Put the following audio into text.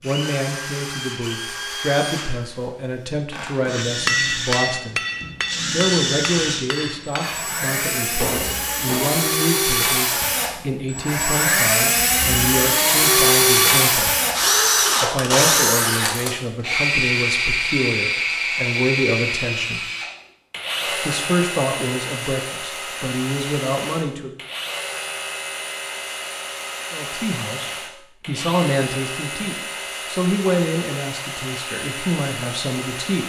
One man came to the booth, grabbed the pencil, and attempted to write a message to Boston. There were regular daily stock market reports in London newspapers in 1825 and New York City Times example. The financial organization of the company was peculiar and worthy of attention. His first thought was a breakfast, but he was without money to a tea house. He saw a man tasting tea, so he went in and asked the taster if he might have some of the tea.